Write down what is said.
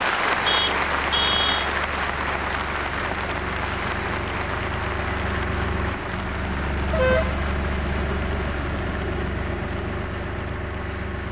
(no speech)